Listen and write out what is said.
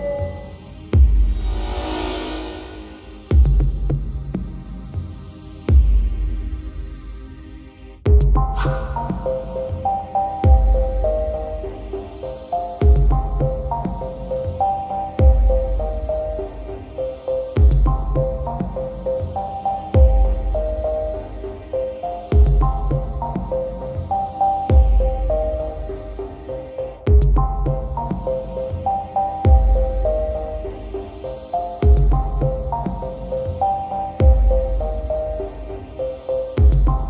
(no speech)